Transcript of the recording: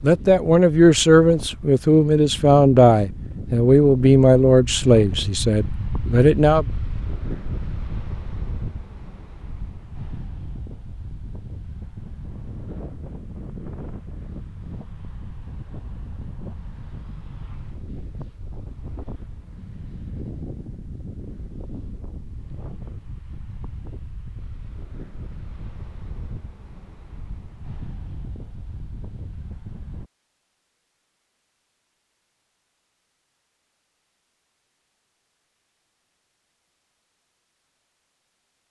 Let that one of your servants with whom it is found die, and we will be my Lord's slaves, he said. Let it now be.